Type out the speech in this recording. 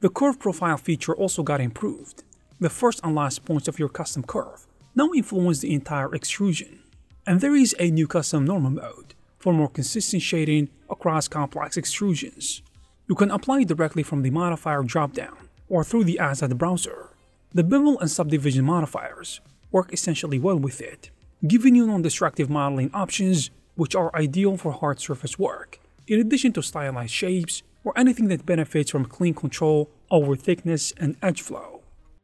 The curve profile feature also got improved. The first and last points of your custom curve now influence the entire extrusion. And there is a new custom normal mode for more consistent shading across complex extrusions. You can apply it directly from the modifier dropdown or through the asset browser. The bevel and subdivision modifiers work essentially well with it, giving you non-destructive modeling options which are ideal for hard surface work, in addition to stylized shapes or anything that benefits from clean control over thickness and edge flow.